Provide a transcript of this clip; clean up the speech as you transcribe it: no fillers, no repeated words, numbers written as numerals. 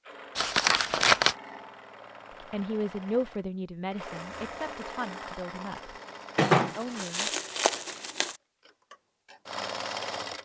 and he was in no further need of medicine except a tonic to build him up. Only